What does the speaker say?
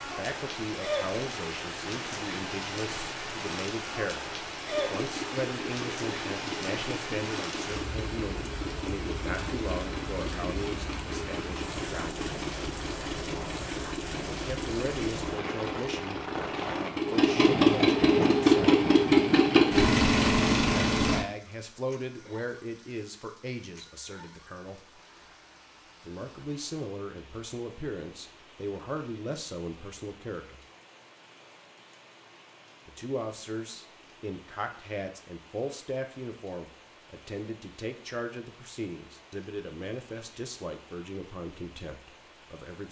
Faculty of colonization seemed to be indigenous to the native character. Once that an Englishman met the national standard on certain continuity, and it was not too long before a colony was established around it. Captain Readiness for transmission. Flag has floated where it is for ages, asserted the colonel. Remarkably similar in personal appearance, they were hardly less so in personal character. The two officers, in cocked hats and full staff uniform, attended to take charge of the proceedings, exhibited a manifest dislike verging upon contempt of every